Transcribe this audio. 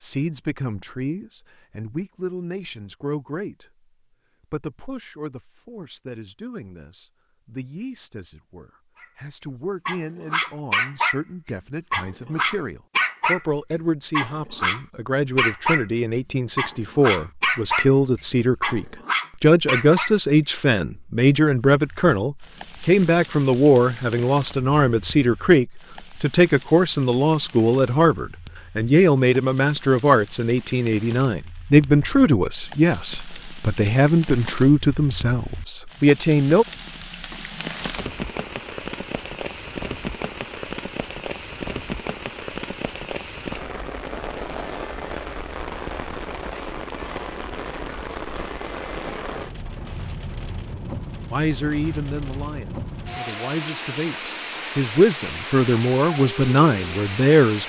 Seeds become trees, and weak little nations grow great. But the push or the force that is doing this, the yeast as it were, has to work in and on certain definite kinds of material. Corporal Edward C. Hobson, a graduate of Trinity in 1864, was killed at Cedar Creek. Judge Augustus H. Fenn, Major and Brevet Colonel, came back from the war, having lost an arm at Cedar Creek, to take a course in the law school at Harvard, and Yale made him a Master of Arts in 1889. They've been true to us, yes, but they haven't been true to themselves. We attain no... wiser even than the lion, or the wisest of apes. His wisdom, furthermore, was benign where theirs